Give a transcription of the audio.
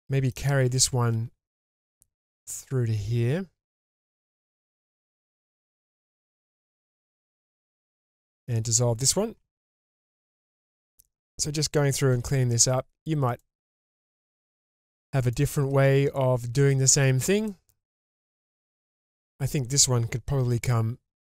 maybe carry this one through to here. And dissolve this one. So just going through and cleaning this up, you might have a different way of doing the same thing. I think this one could probably come